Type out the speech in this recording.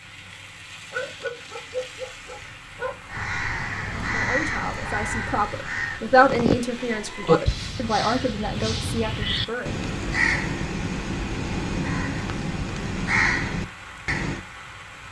My own child, as I see proper, without any interference from others. Why Arthur did not go to see after his birth.